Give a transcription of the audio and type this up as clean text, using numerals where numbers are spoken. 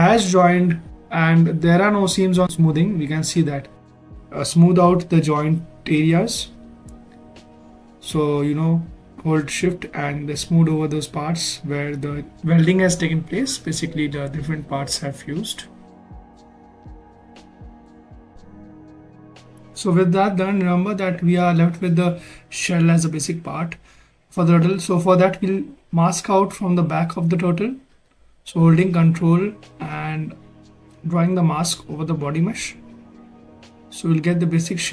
has joined and there are no seams on smoothing. We can see that. Smooth out the joint areas. So, you know, hold shift and smooth over those parts where the welding has taken place. Basically, the different parts have fused. So with that done, remember that we are left with the shell as a basic part for the turtle. So for that, we'll mask out from the back of the turtle. So holding control and drawing the mask over the body mesh. So we'll get the basic shape.